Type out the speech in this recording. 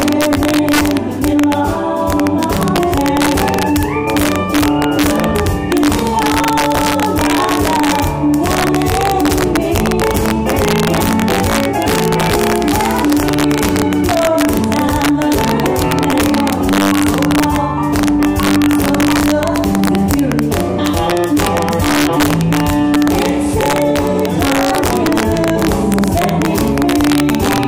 (no speech)